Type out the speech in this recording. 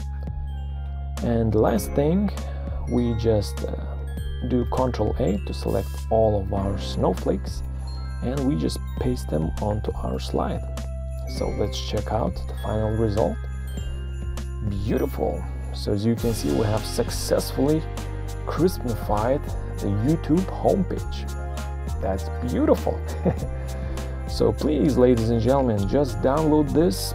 And last thing, we just do Ctrl-A to select all of our snowflakes, and we just paste them onto our slide. So let's check out the final result. Beautiful! So as you can see, we have successfully crispified the YouTube homepage. That's beautiful! So please, ladies and gentlemen, just download this